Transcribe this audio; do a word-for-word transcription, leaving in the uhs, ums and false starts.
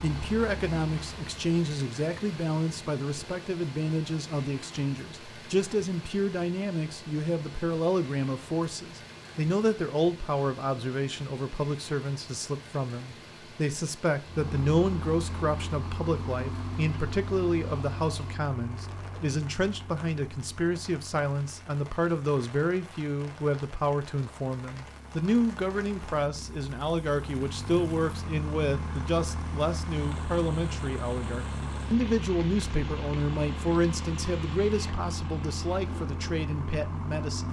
In pure economics, exchange is exactly balanced by the respective advantages of the exchangers. Just as in pure dynamics, you have the parallelogram of forces. They know that their old power of observation over public servants has slipped from them. They suspect that the known gross corruption of public life, and particularly of the House of Commons, is entrenched behind a conspiracy of silence on the part of those very few who have the power to inform them. The new governing press is an oligarchy which still works in with the just less new parliamentary oligarchy. An individual newspaper owner might, for instance, have the greatest possible dislike for the trade in patent medicine.